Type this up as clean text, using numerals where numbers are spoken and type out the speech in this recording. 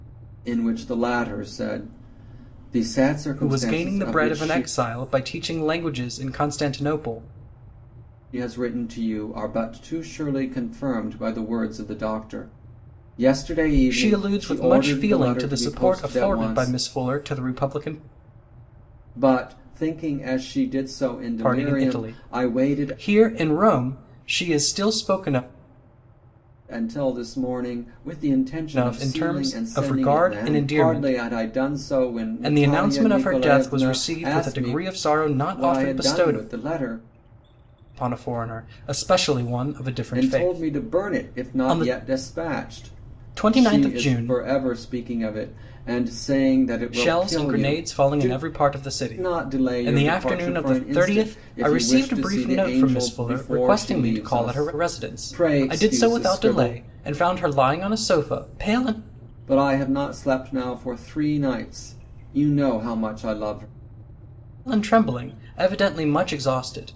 in which the latter said, "The sad circumstances who was gaining the bread of an exile by teaching languages in Constantinople." He has written to you are but too surely confirmed by the words of the doctor. Yesterday evening, she alludes with much feeling to the support afforded by Miss Fuller to the Republican. But, thinking as she did so in delirium, I waited. Here in Rome, she is still spoken of until this morning with the intention of in terms of regard and endearment. Hardly had I done so when and the announcement of her death was received with a degree of sorrow not often bestowed upon a foreigner, especially one of a different faith. And told me to burn it if not yet dispatched. 29th of June. She is forever speaking of it and saying that it will shells and grenades falling in every part of the city. Not delay in the afternoon of the 30th, I received a brief note from Miss Fuller requesting me to call at her residence. I did so without delay, and found her lying on a sofa, pale and... But I have not slept now for 3 nights. You know how much I love her. And trembling, evidently much exhausted.